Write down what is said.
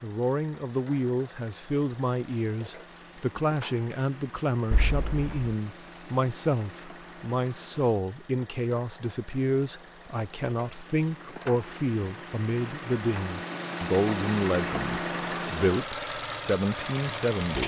The roaring of the wheels has filled my ears, the clashing and the clamor shut me in. Myself, my soul, in chaos disappears. I cannot think or feel amid the din. Golden Legend, built 1770.